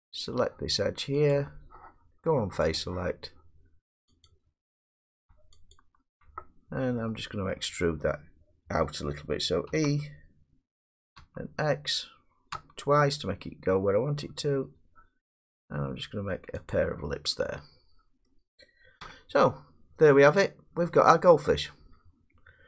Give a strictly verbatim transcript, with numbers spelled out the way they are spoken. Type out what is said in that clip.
select this edge here, go on face select, and I'm just going to extrude that out a little bit. So E and X twice to make it go where I want it to, and I'm just going to make a pair of lips there. So there we have it, we've got our goldfish.